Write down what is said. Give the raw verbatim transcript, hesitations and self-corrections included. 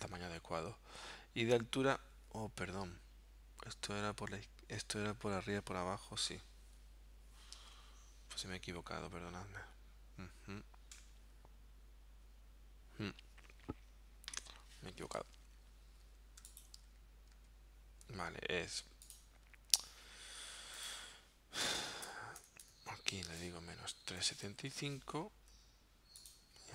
tamaño adecuado. Y de altura, oh perdón, esto era por la, esto era por arriba y por abajo, sí. Pues se me he equivocado, perdonadme. Uh-huh. hmm. Me he equivocado. Vale, es aquí le digo menos trescientos setenta y cinco.